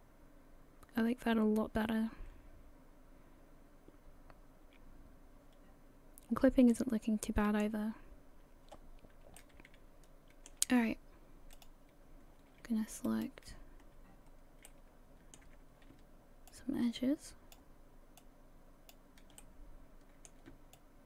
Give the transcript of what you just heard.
I like that a lot better. And clipping isn't looking too bad either. Alright. Gonna select some edges.